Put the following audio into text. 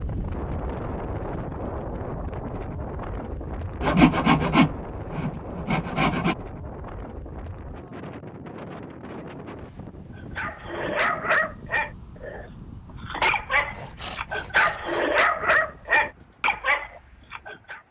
(no speech)